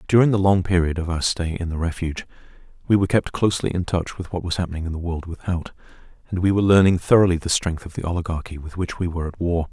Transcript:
During the long period of our stay in the refuge, we were kept closely in touch with what was happening in the world without, and we were learning thoroughly the strength of the oligarchy with which we were at war.